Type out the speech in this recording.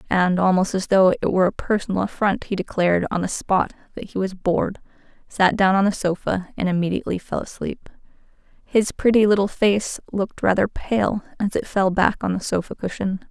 and almost as though it were a personal affront, he declared on the spot that he was bored, sat down on the sofa, and immediately fell asleep. His pretty little face looked rather pale as it fell back on the sofa cushion.